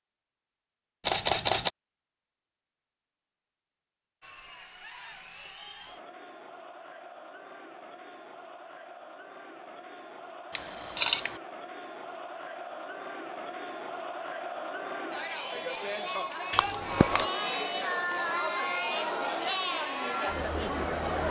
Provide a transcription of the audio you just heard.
(no speech)